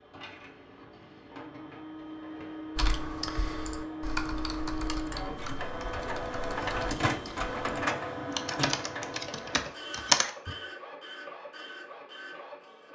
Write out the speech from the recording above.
(no speech)